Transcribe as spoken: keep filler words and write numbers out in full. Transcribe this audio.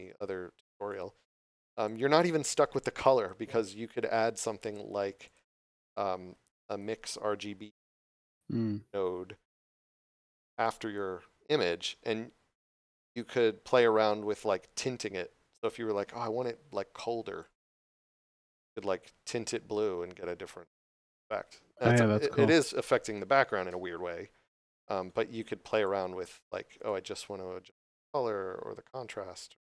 any other tutorial. Um, you're not even stuck with the color, because you could add something like um, a mix R G B mm. node after your image, and you could play around with like tinting it. So if you were like, oh, I want it like colder, you could like tint it blue and get a different effect. Oh, yeah, that's it, cool. It is affecting the background in a weird way, um, but you could play around with like, oh, I just want to adjust the color or the contrast.